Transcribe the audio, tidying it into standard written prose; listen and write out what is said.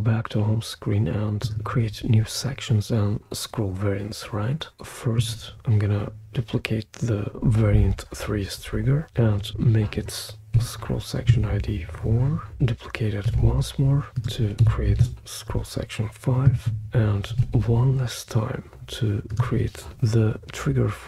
Back to home screen and create new sections and scroll variants, right? First, I'm gonna duplicate the variant 3's trigger and make its scroll section ID 4. Duplicate it once more to create scroll section 5, and one last time to create the trigger